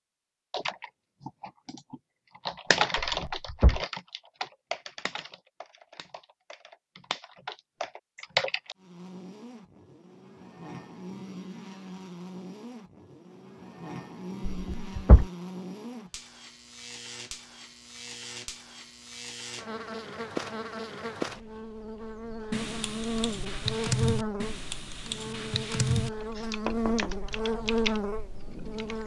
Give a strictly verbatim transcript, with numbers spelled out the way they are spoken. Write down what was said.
(no speech)